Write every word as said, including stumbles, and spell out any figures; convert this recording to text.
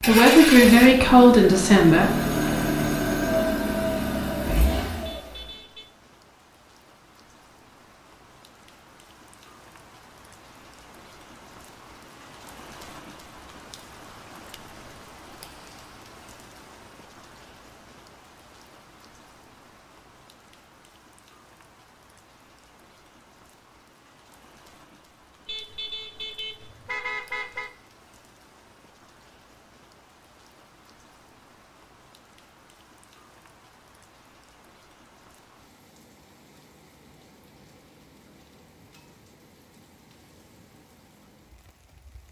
The weather grew very cold in December.